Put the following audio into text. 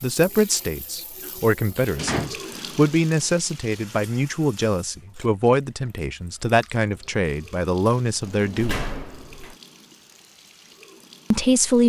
The separate states, or confederacies, would be necessitated by mutual jealousy to avoid the temptations to that kind of trade by the lowness of their duty. Tastefully